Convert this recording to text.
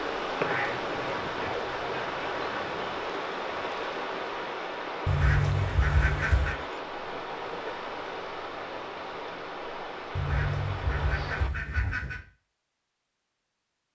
(no speech)